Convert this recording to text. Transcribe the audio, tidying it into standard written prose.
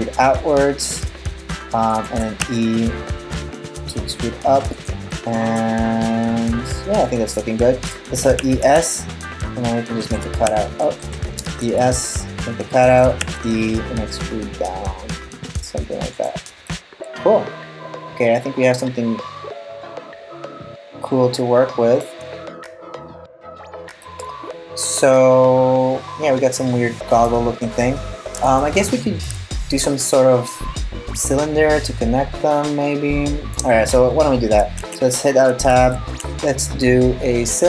outwards, and an E to extrude up, and yeah, I think that's looking good. Let's let ES, and then we can just make the cutout up. ES, make the cutout, E, and extrude down, something like that. Cool. Okay, I think we have something cool to work with. So yeah, we got some weird goggle looking thing. I guess we could do some sort of cylinder to connect them maybe. Alright, so why don't we do that? So let's hit our tab, let's do a cylinder.